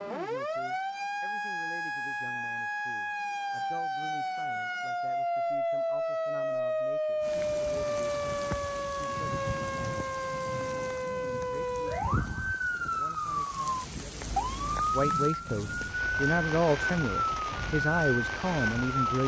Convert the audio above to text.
Everything related to this young man is true. A dull, gloomy silence, like that which precedes some awful phenomena of nature, one upon his hat, the other in white waistcoat, were not at all tremulous. His eye was calm and even brilliant.